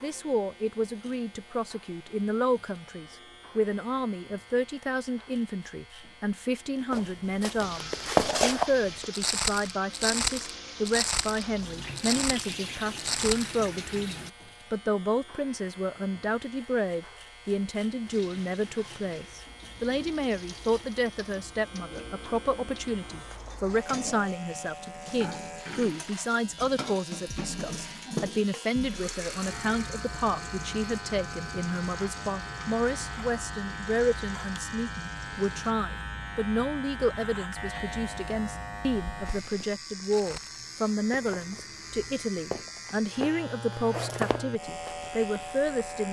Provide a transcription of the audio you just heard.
This war it was agreed to prosecute in the Low Countries, with an army of 30,000 infantry and 1,500 men-at-arms, 2/3 to be supplied by Francis, the rest by Henry. Many messages passed to and fro between them, but though both princes were undoubtedly brave, the intended duel never took place. The Lady Mary thought the death of her stepmother a proper opportunity for reconciling herself to the king, who, besides other causes of disgust, had been offended with her on account of the part which she had taken in her mother's plot. Morris, Weston, Brereton and Smeaton were tried, but no legal evidence was produced against the theme of the projected war. From the Netherlands to Italy, and hearing of the Pope's captivity, they were further stimulated